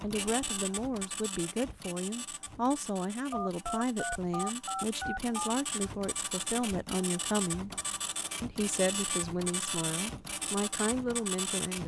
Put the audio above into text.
and a breath of the moors would be good for you. Also, I have a little private plan, which depends largely for its fulfillment on your coming," he said with his winning smile. "My kind little mentor and